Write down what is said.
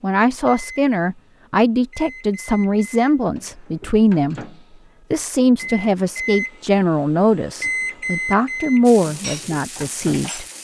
When I saw Skinner, I detected some resemblance between them. This seems to have escaped general notice, but Dr. Moore was not deceived.